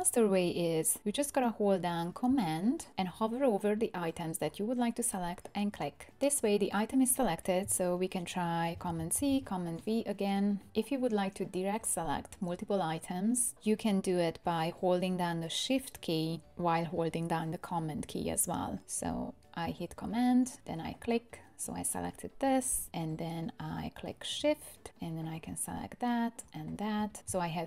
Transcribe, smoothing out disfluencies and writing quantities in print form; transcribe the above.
Faster way is you just gotta hold down Command and hover over the items that you would like to select and click. This way the item is selected, so we can try Command C, Command V again. If you would like to direct select multiple items, you can do it by holding down the Shift key while holding down the Command key as well. So I hit Command, then I click. So I selected this, and then I click Shift, and then I can select that and that. So I have